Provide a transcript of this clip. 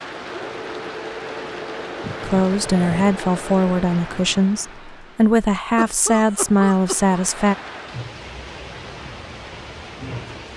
closed and her head fell forward on the cushions, and with a half-sad smile of satisfaction,